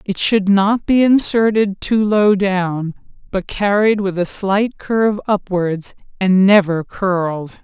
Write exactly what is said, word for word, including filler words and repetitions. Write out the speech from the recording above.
It should not be inserted too low down, but carried with a slight curve upwards and never curled.